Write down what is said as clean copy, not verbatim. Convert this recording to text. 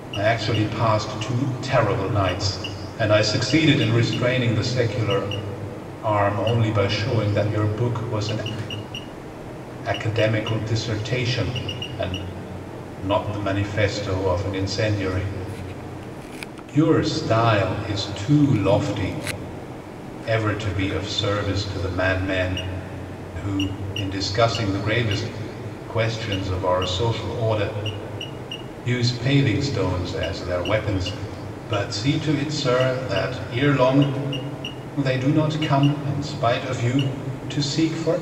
I actually passed 2 terrible nights, and I succeeded in restraining the secular arm only by showing that your book was an academical dissertation and not the manifesto of an incendiary. Your style is too lofty ever to be of service to the madman who, in discussing the gravest questions of our social order, use paving stones as their weapons. But see to it, sir, that ere long they do not come, in spite of you, to seek for